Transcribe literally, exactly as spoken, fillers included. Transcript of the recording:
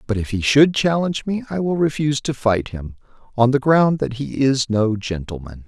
But if he should challenge me, I will refuse to fight him, on the ground that he is no gentleman.